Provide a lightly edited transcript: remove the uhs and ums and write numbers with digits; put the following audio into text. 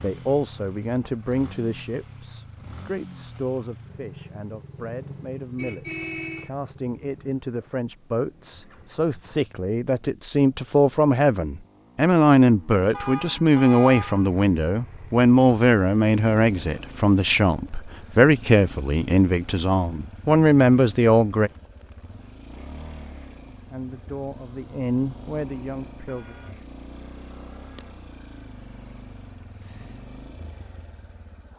They also began to bring to the ships great stores of fish and of bread made of millet, casting it into the French boats so thickly that it seemed to fall from heaven. Emmeline and Bert were just moving away from the window when Morlvera made her exit from the shop, very carefully in Victor's arm. One remembers the old grey and the door of the inn where the young pilgrim